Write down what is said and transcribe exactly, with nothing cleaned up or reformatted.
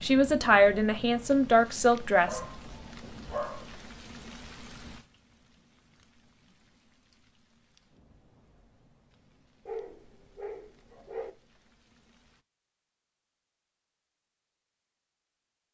She was attired in a handsome dark silk dress,